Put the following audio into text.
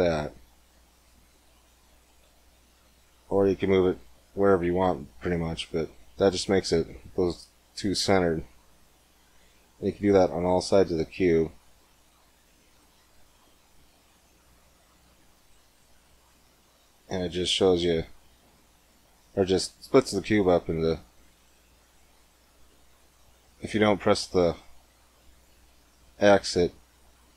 that. Or you can move it wherever you want pretty much, but that just makes it those two centered. And you can do that on all sides of the cube. And it just shows you, or just splits the cube up into, if you don't press the X, it